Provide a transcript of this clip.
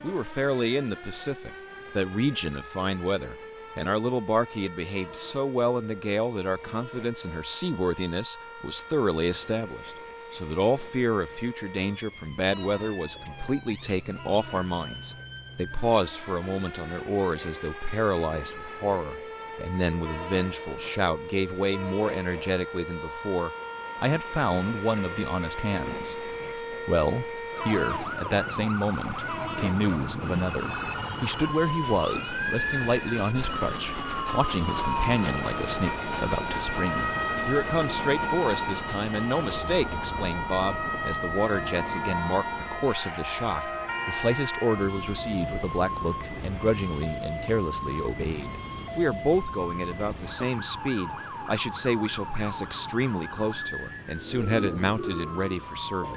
We were fairly in the Pacific, that region of fine weather, and our little barkie had behaved so well in the gale that our confidence in her seaworthiness was thoroughly established, so that all fear of future danger from bad weather was completely taken off our minds. They paused for a moment on their oars as though paralyzed with horror, and then with a vengeful shout gave way more energetically than before. I had found one of the honest hands. Well, here, at that same moment, came news of another. He stood where he was, resting lightly on his crutch, watching his companion like a snake about to spring. "Here it comes straight for us this time, and no mistake!" exclaimed Bob, as the water jets again marked the course of the shot. The slightest order was received with a black look, and grudgingly and carelessly obeyed. "We are both going at about the same speed. I should say we shall pass extremely close to her, and soon have it mounted and ready for service."